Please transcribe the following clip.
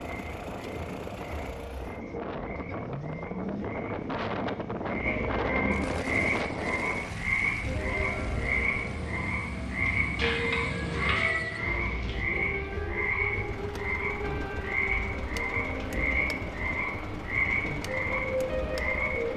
(no speech)